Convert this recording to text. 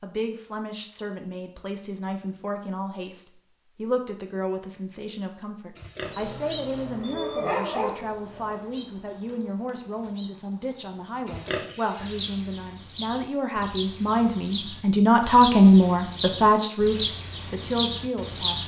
A big Flemish servant maid placed his knife and fork in all haste. He looked at the girl with a sensation of comfort. "I say that it is a miracle that she have traveled 5 leagues without you and your horse rolling into some ditch on the highway." "Well," resumed the nun, "now that you are happy, mind me, and do not talk any more. The thatched roofs, the tilled fields pass